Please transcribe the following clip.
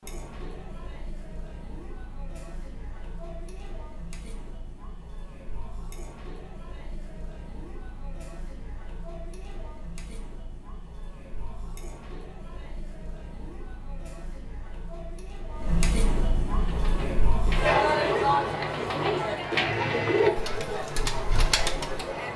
(no speech)